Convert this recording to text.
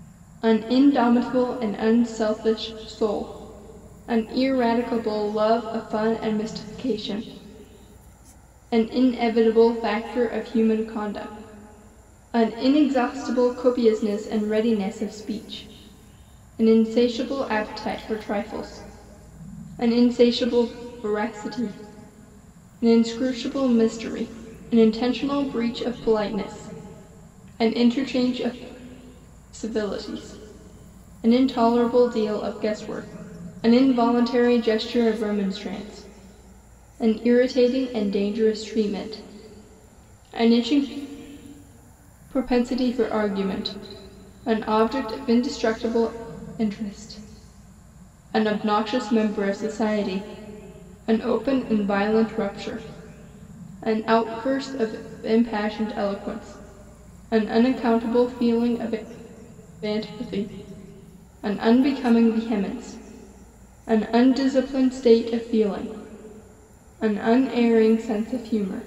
an indomitable and unselfish soul, an ineradicable love of fun and mystification, an inevitable factor of human conduct, an inexhaustible copiousness and readiness of speech, an insatiable appetite for trifles, an insatiable voracity, an inscrutable mystery, an intentional breach of politeness, an interchange of civilities, an intolerable deal of guesswork, an involuntary gesture of remonstrance, an irritating and dangerous treatment, an itching propensity for argument, an object of indestructible interest, an obnoxious member of society, an open and violent rupture, an outburst of impassioned eloquence, an unaccountable feeling of antipathy, an unbecoming vehemence, an undisciplined state of feeling, an unerring sense of humor,